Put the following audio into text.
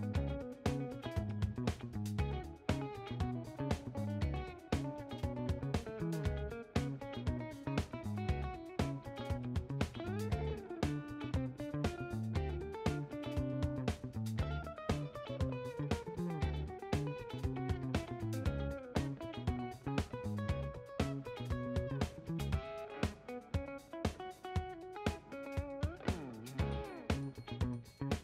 (no speech)